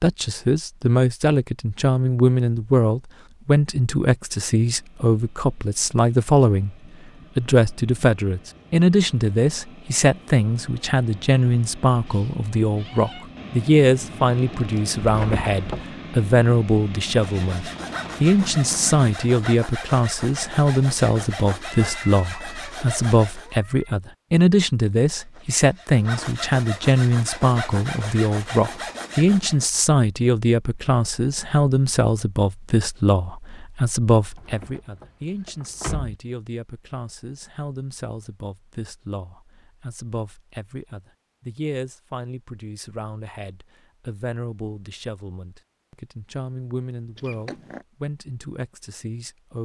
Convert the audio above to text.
Duchesses, the most delicate and charming women in the world, went into ecstasies over couplets like the following, addressed to the Federates. In addition to this, he said things which had the genuine sparkle of the old rock. The years finally produced around the head a venerable dishevelment. The ancient society of the upper classes held themselves above this law, as above every other. In addition to this, he said things which had the genuine sparkle of the old rock. The ancient society of the upper classes held themselves above this law, as above every other. The ancient society of the upper classes held themselves above this law, as above every other. The years finally produced around the head a venerable dishevelment. And charming women in the world went into ecstasies over